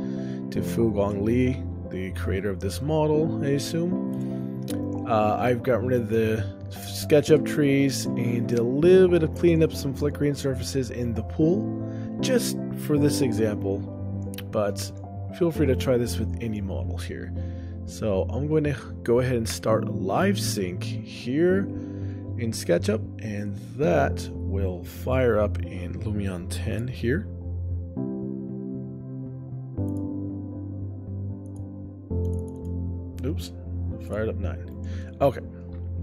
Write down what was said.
to Fugong Li, the creator of this model, I assume. I've gotten rid of the SketchUp trees and did a little bit of cleaning up some flickering surfaces in the pool, just for this example, but feel free to try this with any model here. So I'm going to go ahead and start live sync here in SketchUp, and that will fire up in Lumion 10 here. Oops, fired up 9. Okay.